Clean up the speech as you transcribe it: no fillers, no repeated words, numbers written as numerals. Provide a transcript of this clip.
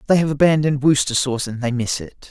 They have abandoned Worcester sauce and they miss it.